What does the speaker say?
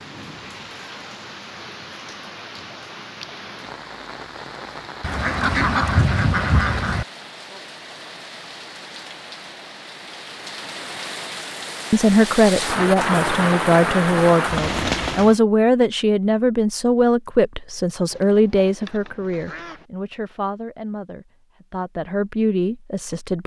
And her credit to the utmost in regard to her wardrobe, and was aware that she had never been so well equipped since those early days of her career, in which her father and mother had thought that her beauty, assisted